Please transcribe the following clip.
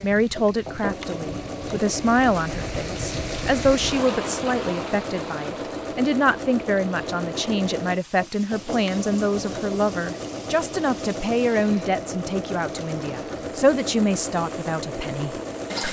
Mary told it craftily, with a smile on her face, as though she were but slightly affected by it, and did not think very much on the change it might effect in her plans and those of her lover. "Just enough to pay your own debts and take you out to India, so that you may start without a penny."